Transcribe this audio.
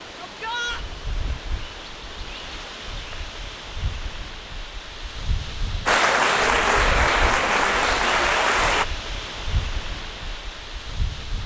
(no speech)